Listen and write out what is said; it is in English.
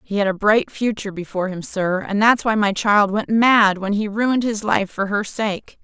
He had a bright future before him, sir, and that's why my child went mad when he ruined his life for her sake.